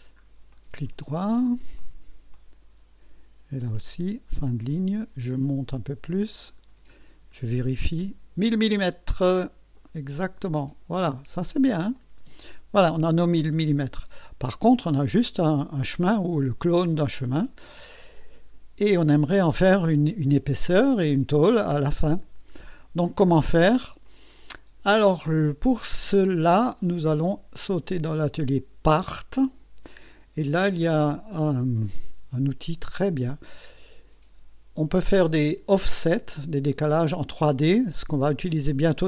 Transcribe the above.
clic droit, et là aussi, fin de ligne, je monte un peu plus, je vérifie, 1000 mm, exactement, voilà, ça c'est bien, hein. Voilà, on a nos 1000 mm. Par contre, on a juste un chemin, ou le clone d'un chemin, et on aimerait en faire une épaisseur et une tôle à la fin. Donc comment faire? Alors pour cela, nous allons sauter dans l'atelier Part, et là il y a un outil très bien. On peut faire des offsets, des décalages en 3D, ce qu'on va utiliser bientôt